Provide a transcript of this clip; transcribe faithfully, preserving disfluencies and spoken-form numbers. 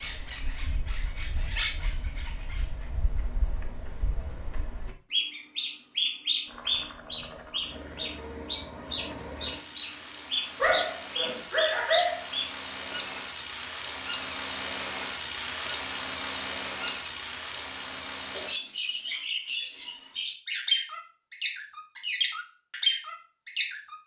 (no speech)